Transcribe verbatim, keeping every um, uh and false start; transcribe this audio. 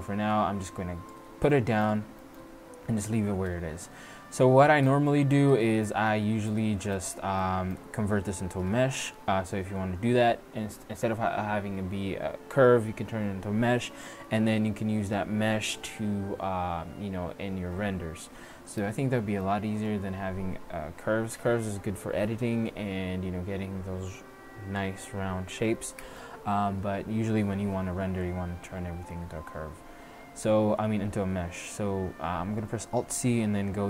For now, I'm just going to put it down and just leave it where it is. So what I normally do is I usually just um, convert this into a mesh. Uh, so if you want to do that, instead of ha having it be a curve, you can turn it into a mesh, and then you can use that mesh to, uh, you know, in your renders. So I think that would be a lot easier than having uh, curves. Curves is good for editing and, you know, getting those nice round shapes. Um, but usually when you want to render, you want to turn everything into a curve. So, I mean, into a mesh. So uh, I'm going to press Alt C and then go